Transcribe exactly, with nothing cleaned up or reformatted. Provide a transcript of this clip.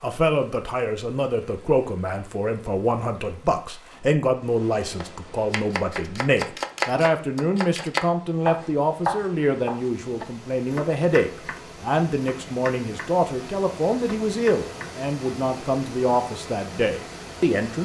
I fell on the tires another the Kroger man for him for one hundred bucks. Ain't got no license to call nobody name. That afternoon, Mister Compton left the office earlier than usual, complaining of a headache. And the next morning his daughter telephoned that he was ill and would not come to the office that day. The entrance